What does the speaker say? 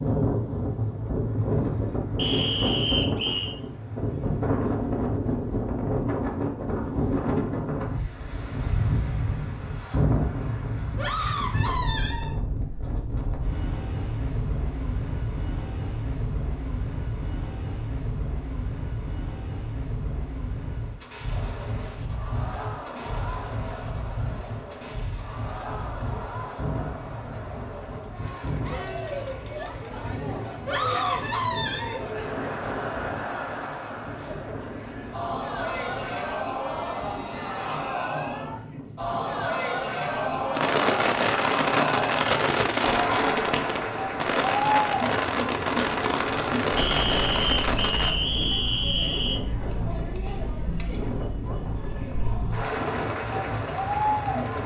(no speech)